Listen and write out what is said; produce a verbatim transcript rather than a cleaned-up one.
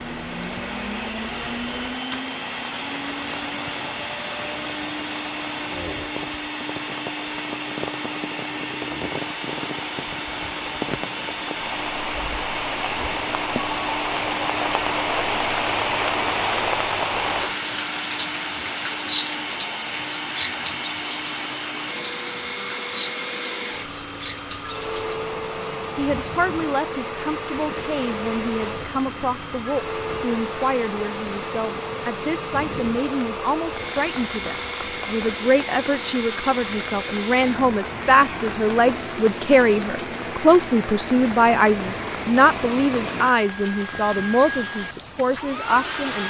He had hardly left his comfortable cave when he had come across the wolf, who inquired where he was going. At this sight, the maiden was almost frightened to death. With a great effort, she recovered herself and ran home as fast as her legs would carry her, closely pursued by Eisner. Not believe his eyes when he saw the multitudes of horses, oxen, and